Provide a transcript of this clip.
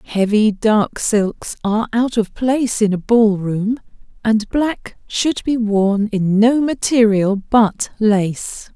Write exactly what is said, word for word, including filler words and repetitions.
Heavy dark silks are out of place in a ballroom, and black should be worn in no material but lace.